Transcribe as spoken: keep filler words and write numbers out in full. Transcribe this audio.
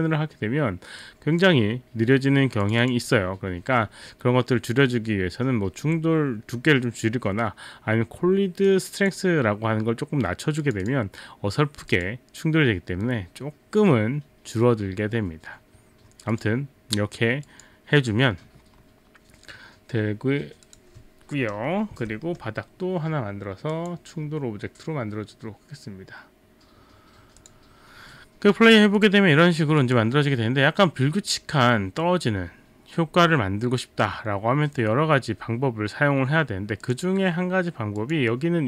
을 하게 되면 굉장히 느려지는 경향이 있어요. 그러니까 그런 것들을 줄여주기 위해서는 뭐 충돌 두께를 좀 줄이거나 아니면 콜리드 스트렝스라고 하는 걸 조금 낮춰주게 되면 어설프게 충돌이 되기 때문에 조금은 줄어들게 됩니다. 아무튼 이렇게 해주면 되고요. 그리고 바닥도 하나 만들어서 충돌 오브젝트로 만들어 주도록 하겠습니다. 그 플레이 해보게 되면 이런 식으로 이제 만들어지게 되는데, 약간 불규칙한 떨어지는 효과를 만들고 싶다 라고 하면 또 여러 가지 방법을 사용을 해야 되는데, 그 중에 한 가지 방법이 여기는